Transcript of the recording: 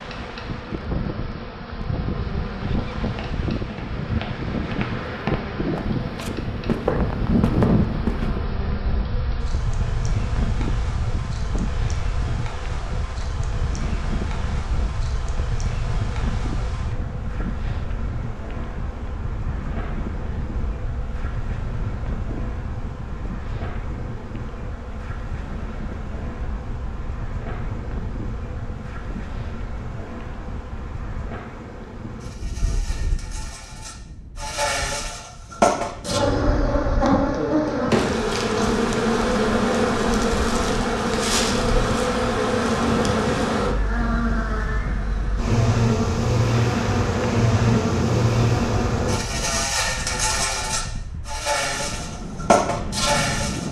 (no speech)